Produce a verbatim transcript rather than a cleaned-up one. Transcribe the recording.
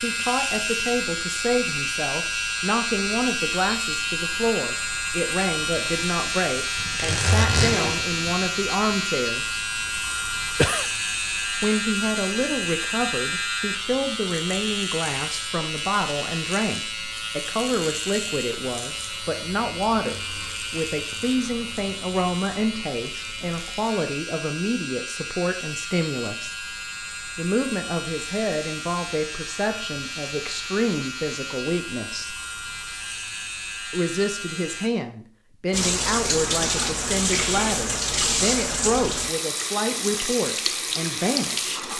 He caught at the table to save himself, knocking one of the glasses to the floor. It rang but did not break, and sat down in one of the armchairs. When he had a little recovered, he filled the remaining glass from the bottle and drank. A colorless liquid it was, but not water, with a pleasing faint aroma and taste, and a quality of immediate support and stimulus. The movement of his head involved a perception of extreme physical weakness. Resisted his hand, bending outward like a distended bladder. Then it broke with a slight retort and vanished.